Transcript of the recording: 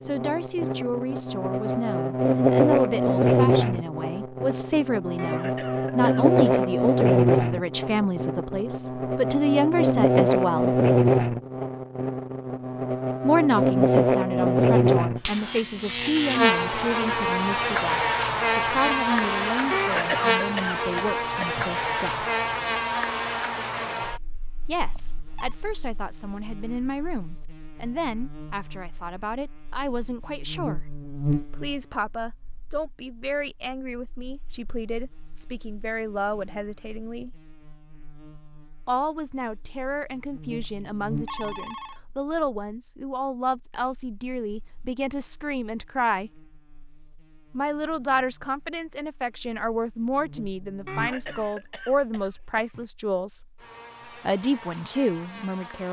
So Darcy's jewelry store was known, and though a bit old-fashioned in a way, was favorably known, not only to the older members of the rich families of the place, but to the younger set as well. More knockings had sounded on the front door, and the faces of 2 young men peered in through the misty glass, the crowd having made a lone prayer on learning that they worked in the place of death. Yes, at first I thought someone had been in my room. And then, after I thought about it, I wasn't quite sure. "Please, Papa, don't be very angry with me," she pleaded, speaking very low and hesitatingly. All was now terror and confusion among the children. The little ones, who all loved Elsie dearly, began to scream and cry. "My little daughter's confidence and affection are worth more to me than the finest gold or the most priceless jewels." "A deep one, too," murmured Carol.